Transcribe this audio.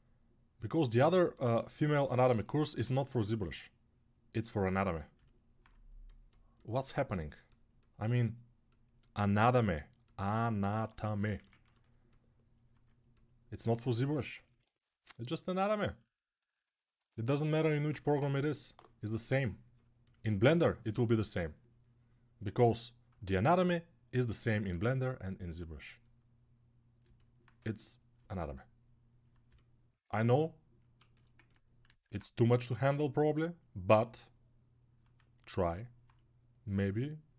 Because the other female anatomy course is not for ZBrush. It's for anatomy. What's happening? I mean, anatomy. Anatomy. It's not for ZBrush. It's just anatomy. It doesn't matter in which program it is. It's the same. In Blender, it will be the same. Because the anatomy is the same in Blender and in ZBrush. It's anatomy. I know it's too much to handle probably, but try. Maybe